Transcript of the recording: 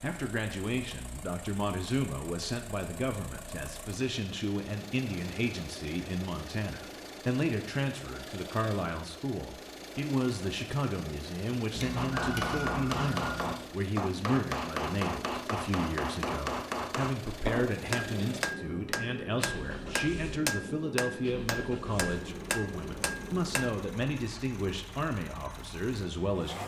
After graduation, Dr. Montezuma was sent by the government as physician to an Indian agency in Montana, and later transferred to the Carlisle School. It was the Chicago Museum which sent him to the Philippine Islands, where he was murdered by the natives a few years ago. Having prepared at Hampton Institute and elsewhere, she entered the Philadelphia Medical College for Women. You must know that many distinguished Army officers, as well as